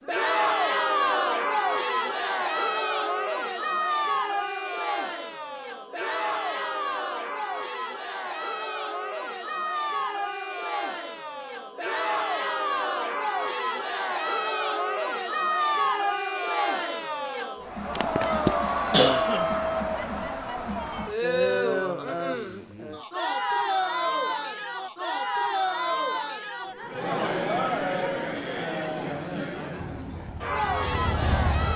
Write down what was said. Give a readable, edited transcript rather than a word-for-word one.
(no speech)